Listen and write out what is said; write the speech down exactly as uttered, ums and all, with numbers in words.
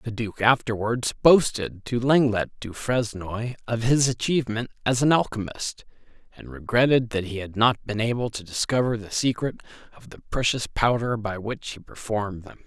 The Duke afterwards boasted to Lenglet du Fresnoy of his achievement as an alchemist, and regretted that he had not been able to discover the secret of the precious powder by which he performed them.